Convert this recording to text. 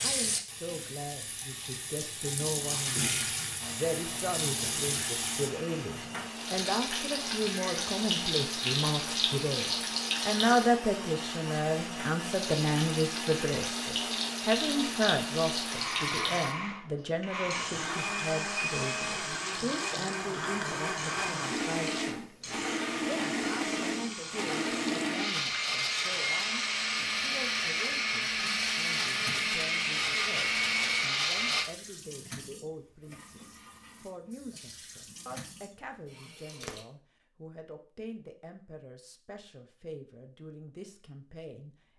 I am so glad we could get to know one another. Very sorry the prince was still ailing. And after a few more commonplace remarks today, another petitioner answered the man with the bracelet. Having heard Roscoe to the end, the general shook his head gravely. Prince Andrew interrupted him and cried him. To the old princes for news of them. But a cavalry general who had obtained the emperor's special favor during this campaign